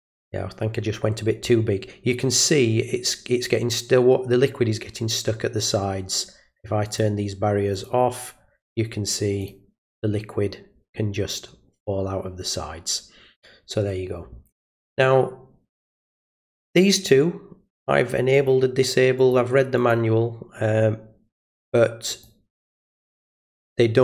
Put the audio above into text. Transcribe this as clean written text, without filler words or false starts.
Yeah, I think I just went a bit too big. You can see it's getting still, the liquid is getting stuck at the sides. If I turn these barriers off, you can see the liquid can just fall out of the sides. So there you go. Now, these two, I've enabled and disabled. I've read the manual, but they don't